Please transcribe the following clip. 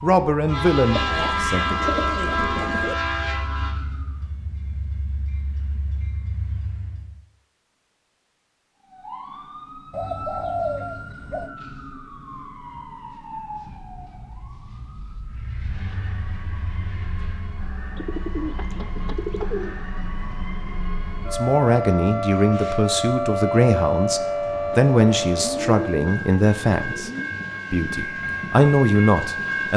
Robber and villain, said the troll. It's more agony during the pursuit of the greyhounds than when she is struggling in their fangs. Beauty, I know you not,